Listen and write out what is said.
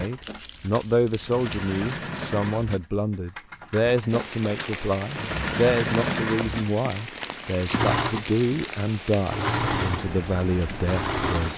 Not though the soldier knew someone had blundered. Theirs not to make reply, theirs not to reason why, theirs but to do and die into the valley of death.